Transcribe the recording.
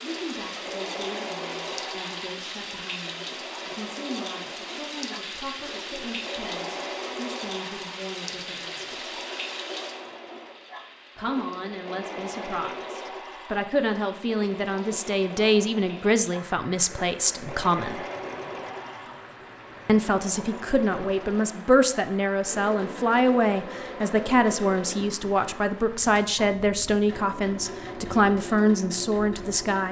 Looking back at those days ago, and the days stuck behind me, I can see now that if only with a proper equipment of parents, these things would have worn differently. Come on, and let's be surprised. But I could not help feeling that on this day of days, even a grizzly felt misplaced and common. And felt as if he could not wait, but must burst that narrow cell and fly away, as the caddisworms he used to watch by the brookside shed their stony coffins, to climb the ferns and soar into the sky.